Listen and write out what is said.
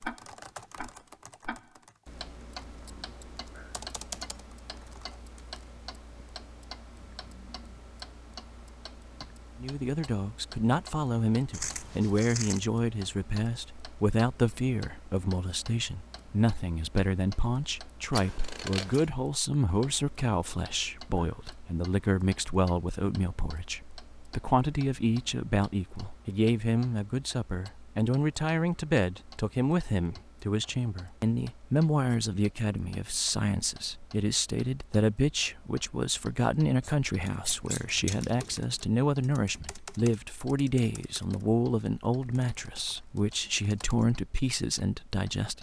Knew the other dogs could not follow him into it, and where he enjoyed his repast without the fear of molestation. Nothing is better than paunch, tripe, or good wholesome horse or cow flesh boiled, and the liquor mixed well with oatmeal porridge. The quantity of each about equal. He gave him a good supper, and on retiring to bed, took him with him to his chamber. In the Memoirs of the Academy of Sciences, it is stated that a bitch which was forgotten in a country house where she had access to no other nourishment, lived 40 days on the wool of an old mattress, which she had torn to pieces and digested.